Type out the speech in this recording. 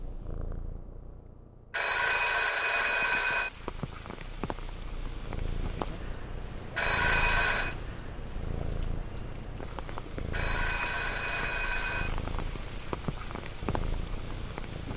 (no speech)